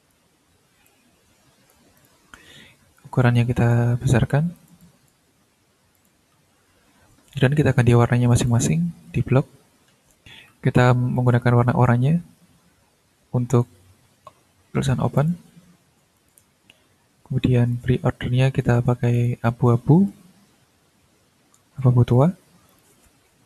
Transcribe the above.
Ukuran yang kita besarkan, dan kita ganti warnanya masing-masing di blok. Kita menggunakan warna oranye untuk tulisan open. Kemudian pre-ordernya kita pakai abu-abu tua.